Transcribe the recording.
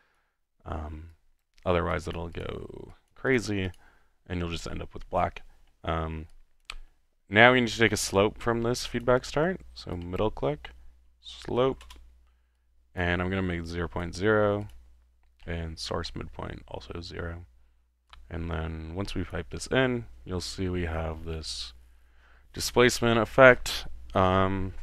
Otherwise it'll go crazy and you'll just end up with black. Now we need to take a slope from this feedback start. So middle click, slope, and I'm going to make 0.0 and source midpoint also 0. And then once we pipe this in, you'll see we have this displacement effect.